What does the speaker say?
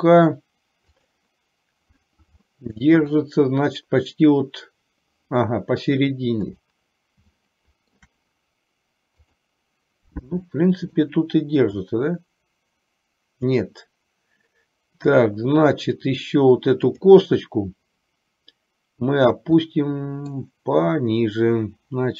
пока держится, значит, почти вот, ага, посередине. Ну, в принципе, тут и держится, да? Нет. Так, значит, еще вот эту косточку мы опустим пониже. Значит,